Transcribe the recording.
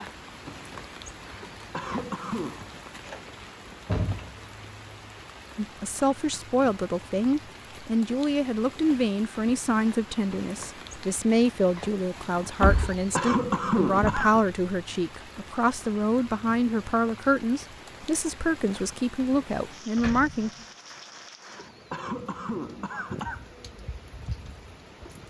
A selfish, spoiled little thing, and Julia had looked in vain for any signs of tenderness. Dismay filled Julia Cloud's heart for an instant and brought a pallor to her cheek. Across the road, behind her parlor curtains, Mrs. Perkins was keeping lookout and remarking,